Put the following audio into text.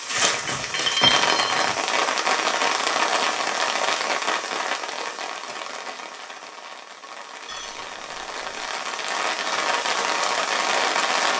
(no speech)